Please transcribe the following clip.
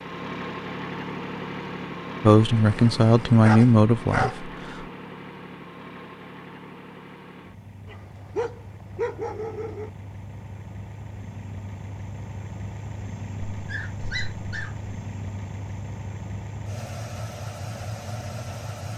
Composed and reconciled to my new mode of life.